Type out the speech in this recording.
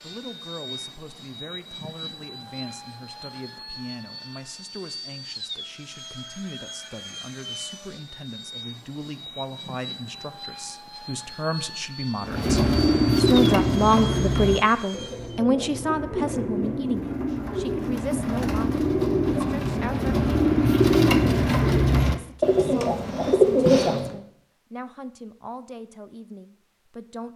The little girl was supposed to be very tolerably advanced in her study of the piano, and my sister was anxious that she should continue that study under the superintendence of a duly qualified instructress, whose terms should be moderate. Snowdrop longed for the pretty apple, and when she saw the peasant woman eating it, she could resist no longer, and stretched out her hand. Now hunt him all day till evening, but don't